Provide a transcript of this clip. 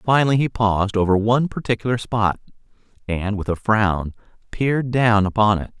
Finally he paused over one particular spot, and with a frown peered down upon it.